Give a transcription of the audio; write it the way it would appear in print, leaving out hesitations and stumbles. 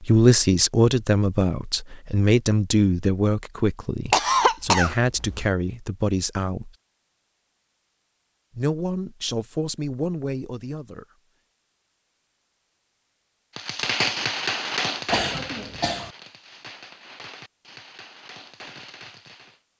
Ulysses ordered them about and made them do their work quickly, so they had to carry the bodies out. No one shall force me one way or the other.